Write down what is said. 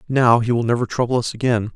Now he will never trouble us again.